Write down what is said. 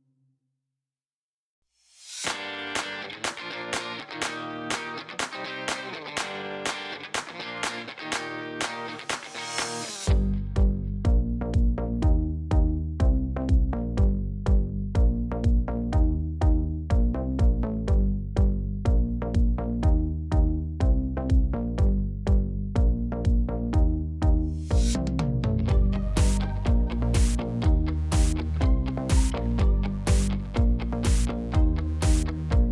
(no speech)